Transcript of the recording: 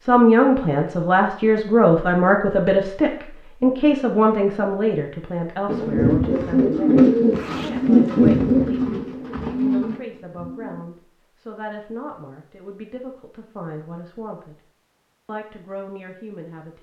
Some young plants of last year's growth I mark with a bit of stick, in case of wanting some later to plant elsewhere or to send away. Leaving no trace above ground, so that if not marked, it would be difficult to find what is wanted. I like to grow near human habitation.